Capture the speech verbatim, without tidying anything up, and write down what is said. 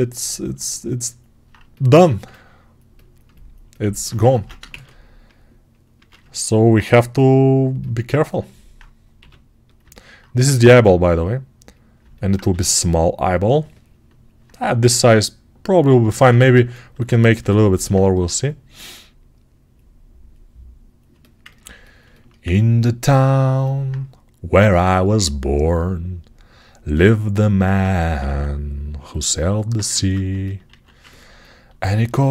It's it's it's done. It's gone. So we have to be careful. This is the eyeball, by the way, and it will be small eyeball. At this size probably will be fine. Maybe we can make it a little bit smaller, we'll see. In the town where I was born lived the man who sailed the sea, and he called